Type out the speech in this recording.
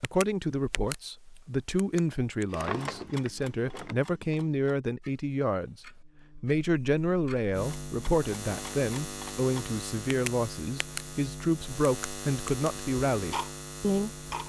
According to the reports, the two infantry lines in the center never came nearer than 80 yards. Major General Rail reported that then, owing to severe losses, his troops broke and could not be rallied.